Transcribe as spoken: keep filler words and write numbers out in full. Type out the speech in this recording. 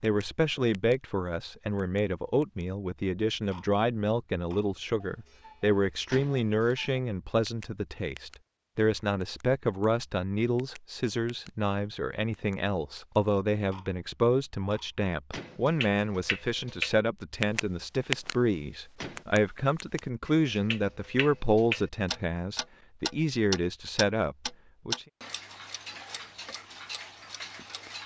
They were specially baked for us and were made of oatmeal with the addition of dried milk and a little sugar. They were extremely nourishing and pleasant to the taste. There is not a speck of rust on needles, scissors, knives, or anything else, although they have been exposed to much damp. One man was sufficient to set up the tent in the stiffest breeze. I have come to the conclusion that the fewer poles a tent has, the easier it is to set up, which